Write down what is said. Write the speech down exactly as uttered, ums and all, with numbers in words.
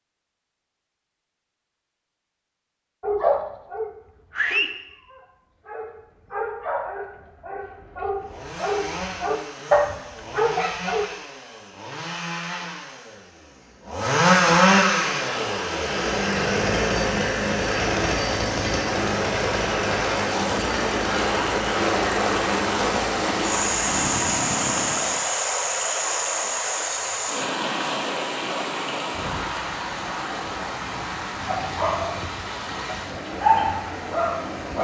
(no speech)